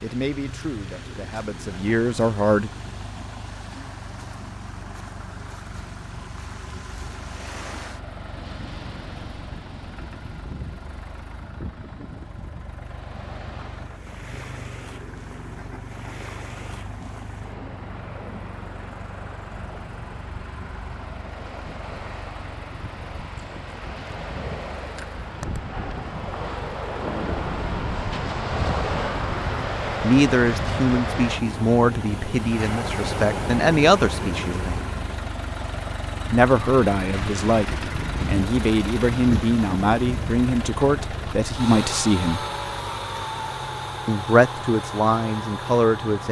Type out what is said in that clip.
It may be true that the habits of years are hard. Neither is the human species more to be pitied in this respect than any other species. Never heard I of his like. And he bade Ibrahim bin al-Mahdi bring him to court, that he might see him. In breadth to its lines, and color to its